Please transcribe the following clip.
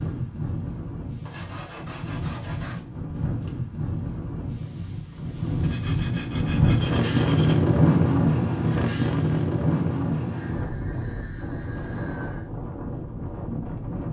(no speech)